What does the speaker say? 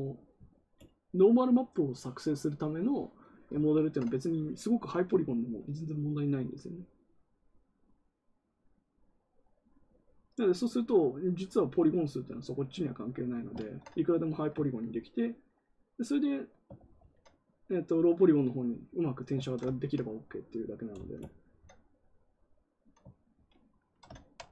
ノーマルマップを作成するためのモデルっていうのは別にすごくハイポリゴンでも全然問題ないんですよね。なのでそうすると、実はポリゴン数っていうのはこっちには関係ないので、いくらでもハイポリゴンにできて、それで、ローポリゴンの方にうまく転写ができれば OK っていうだけなので、